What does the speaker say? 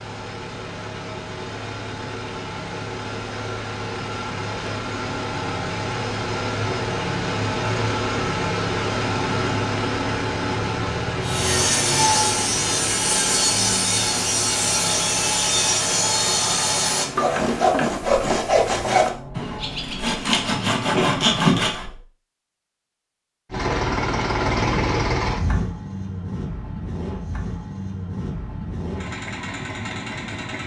(no speech)